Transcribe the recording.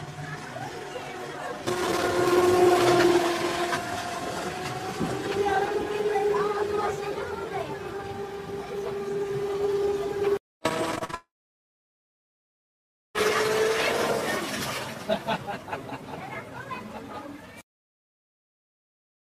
(no speech)